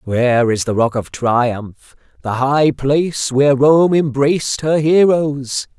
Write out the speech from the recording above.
Where is the Rock of Triumph, the high place where Rome embraced her heroes?